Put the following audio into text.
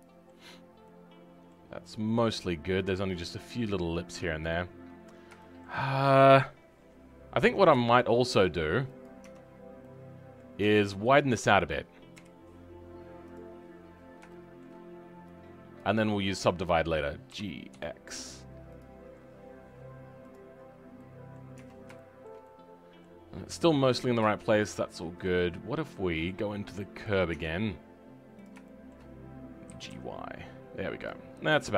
That's mostly good. There's only just a few little lips here and there. I think what I might also do is widen this out a bit. And then we'll use subdivide later. GX. It's still mostly in the right place. That's all good. What if we go into the curve again? GY. There we go. That's about